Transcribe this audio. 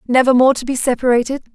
never more to be separated?